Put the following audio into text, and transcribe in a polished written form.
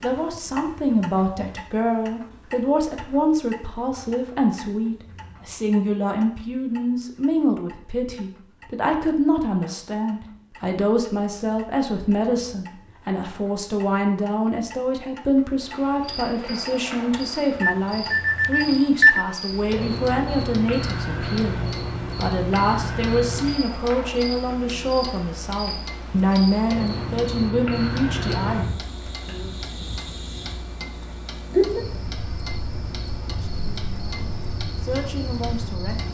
There was something about that girl that was at once repulsive and sweet, a singular impudence mingled with pity, that I could not understand. I dosed myself as with medicine, and I forced the wine down as though it had been prescribed by a physician to save my life. 3 weeks passed away before any of the natives appeared, but at last they were seen approaching along the shore from the south. 9 men and 13 women reached the island. Searching amongst the wreckage.